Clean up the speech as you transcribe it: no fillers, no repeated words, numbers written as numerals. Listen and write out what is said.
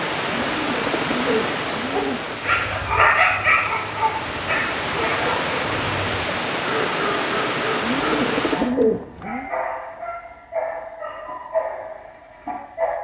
(no speech)